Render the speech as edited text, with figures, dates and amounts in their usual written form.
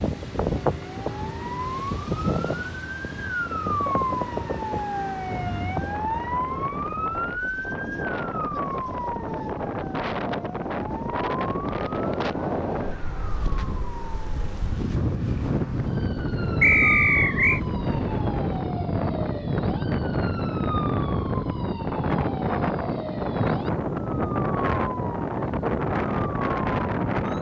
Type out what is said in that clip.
(no speech)